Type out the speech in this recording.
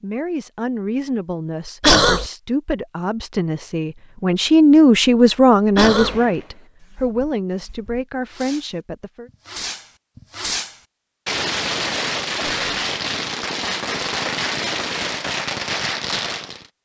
Mary's unreasonableness and her stupid obstinacy when she knew she was wrong and I was right. Her willingness to break our friendship at the first.